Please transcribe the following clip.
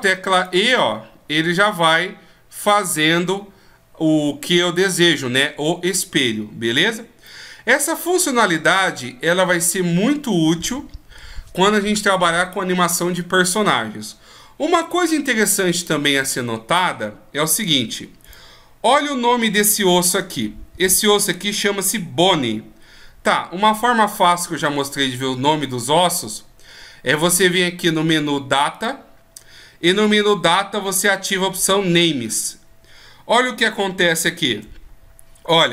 tecla E, ó, ele já vai fazendo o que eu desejo, né? O espelho, beleza? Essa funcionalidade, ela vai ser muito útil quando a gente trabalhar com animação de personagens. Uma coisa interessante também a ser notada é o seguinte. Olha o nome desse osso aqui. Esse osso aqui chama-se bone. Tá, uma forma fácil que eu já mostrei de ver o nome dos ossos é você vir aqui no menu Data e no menu Data você ativa a opção Names. Olha o que acontece aqui. Olha.